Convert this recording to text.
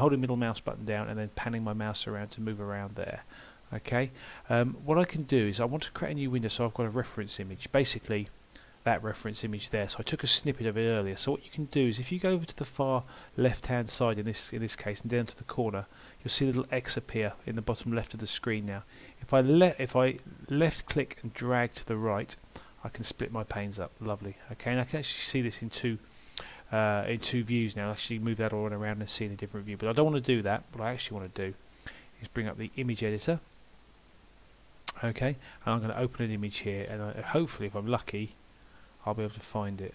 holding middle mouse button down and then panning my mouse around to move around there. Okay, what I can do is I want to create a new window, so I've got a reference image, basically that reference image there. So I took a snippet of it earlier. So what you can do is if you go over to the far left hand side in this case and down to the corner, you'll see the little X appear in the bottom left of the screen now. If I left click and drag to the right, I can split my panes up. Lovely. Okay, and I can actually see this in two views now. I'll actually move that all around and see in a different view, but I don't want to do that. What I actually want to do is bring up the image editor. Okay, and I'm going to open an image here, and hopefully if I'm lucky I'll be able to find it.